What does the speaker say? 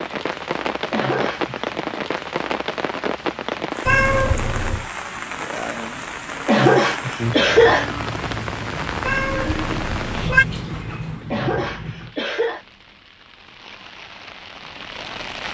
(no speech)